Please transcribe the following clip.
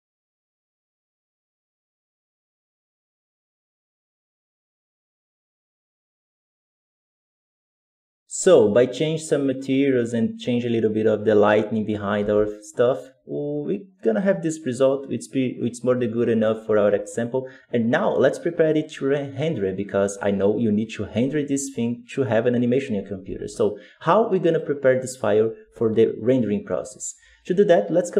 So by changing some materials and change a little bit of the lighting behind our stuff, we're gonna have this result. It's more than good enough for our example. And now let's prepare it to render, because I know you need to render this thing to have an animation in your computer. So how are we gonna prepare this file for the rendering process? To do that, let's